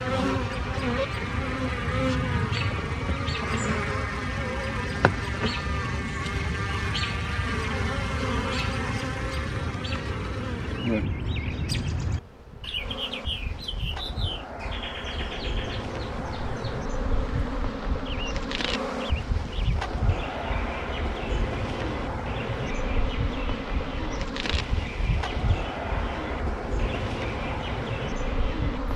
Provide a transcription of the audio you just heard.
(no speech)